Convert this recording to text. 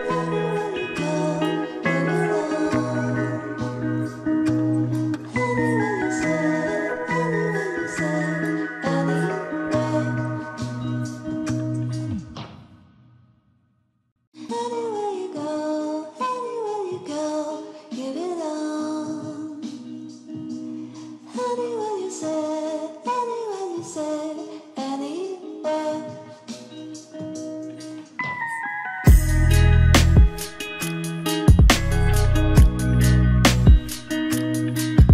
(no speech)